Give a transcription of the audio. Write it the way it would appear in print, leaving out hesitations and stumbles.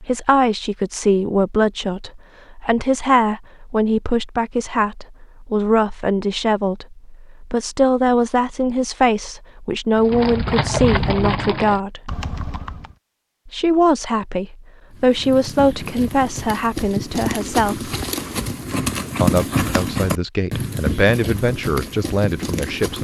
His eyes, she could see, were bloodshot, and his hair, when he pushed back his hat, was rough and dishevelled. But still there was that in his face which no woman could see and not regard. She was happy, though she was slow to confess her happiness to herself. Found out outside this gate, and a band of adventurers just landed from their ships